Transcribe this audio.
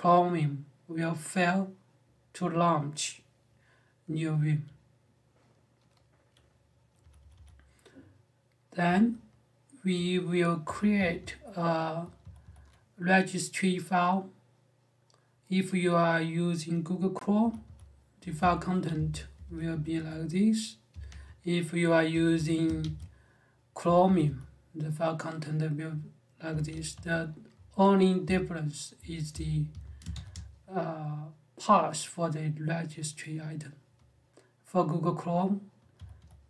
poem will fail to launch new Vim. Then we will create a registry file. If you are using Google Chrome, the file content will be like this. If you are using Chromium, the file content will be like this. The only difference is the path for the registry item. For Google Chrome,